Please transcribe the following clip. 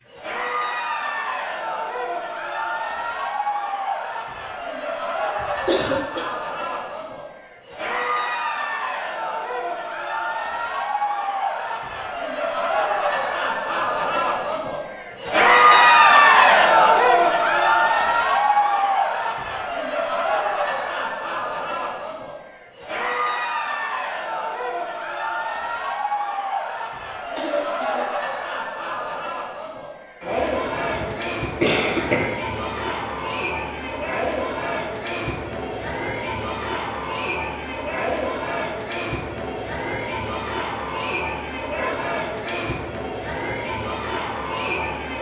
(no speech)